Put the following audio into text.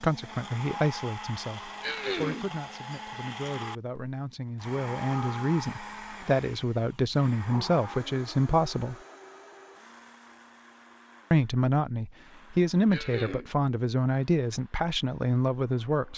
Consequently, he isolates himself, for he could not submit to the majority without renouncing his will and his reason, that is, without disowning himself, which is impossible. Trained to monotony, he is an imitator but fond of his own ideas and passionately in love with his works.